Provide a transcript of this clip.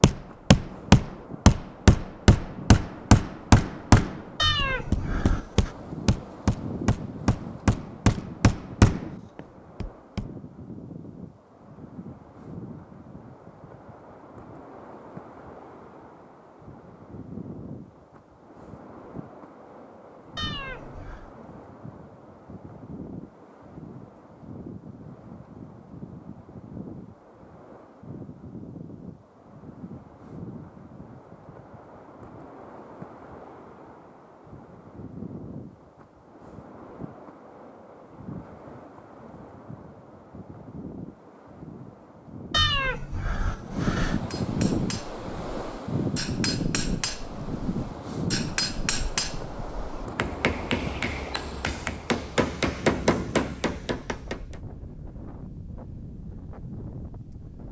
(no speech)